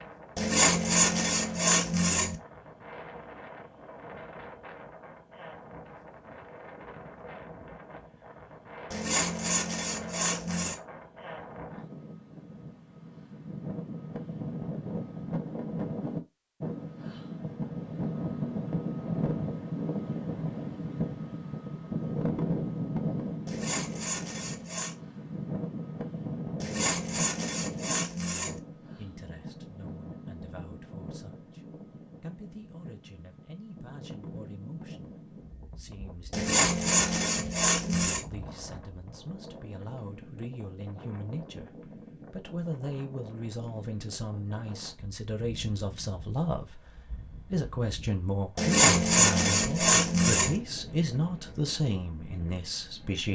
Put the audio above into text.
Interest, known and avowed for such, can be the origin of any passion or emotion, seems to be. These sentiments must be allowed real in human nature, but whether they will resolve into some nice considerations of self-love is a question more curious than important. The case is not the same in this species.